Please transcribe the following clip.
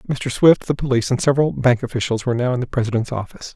Mr. Swift, the police, and several bank officials were now in the president's office.